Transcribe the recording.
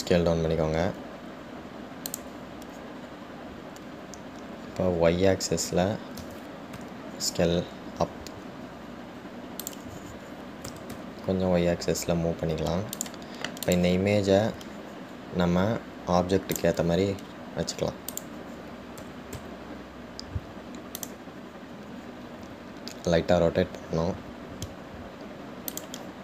Scale down பண்ணிக்கோங்க. இப்போ y ஆக்சிஸில் scale up, கொஞ்சம் y ஆக்சிஸில் மூவ் பண்ணிக்கலாம். இப்போ இந்த இமேஜை நம்ம ஆப்ஜெக்ட்டுக்கு ஏற்ற மாதிரி வச்சுக்கலாம். லைட்டாக ரொட்டேட் பண்ணணும்.